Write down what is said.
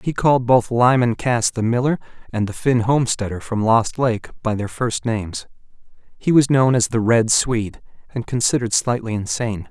He called both Lyman Cass the miller and the Finn homesteader from Lost Lake by their first names. He was known as the Red Swede and considered slightly insane.